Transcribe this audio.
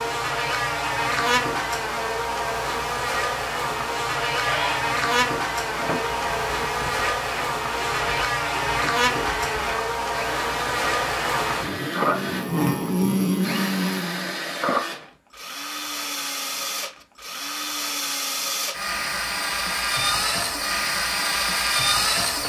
(no speech)